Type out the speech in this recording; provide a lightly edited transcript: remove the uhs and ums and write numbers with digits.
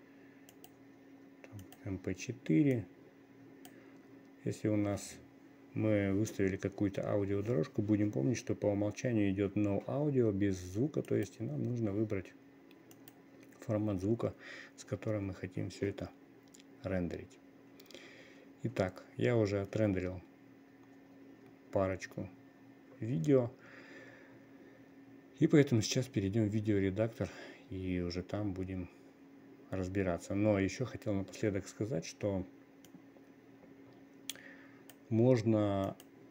MP4. Если у нас мы выставили какую-то аудиодорожку, будем помнить, что по умолчанию идет No Audio, без звука, то есть нам нужно выбрать формат звука, с которым мы хотим все это рендерить. Итак, я уже отрендерил парочку видео, и поэтому сейчас перейдем в видеоредактор и уже там будем разбираться. Но еще хотел напоследок сказать, что можно